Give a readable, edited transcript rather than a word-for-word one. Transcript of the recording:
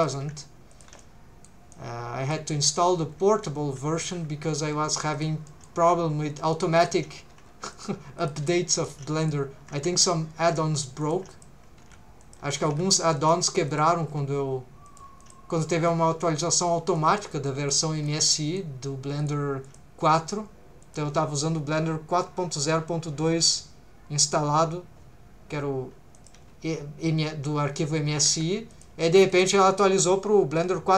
doesn't. I had to install the portable version because I was having problem with automatic updates of Blender. I think some add-ons broke. Acho que alguns add-ons quebraram quando teve uma atualização automática da versão MSI do Blender 4. Então eu estava usando o Blender 4.0.2 instalado, que era o do arquivo MSI, e de repente ela atualizou para o Blender 4.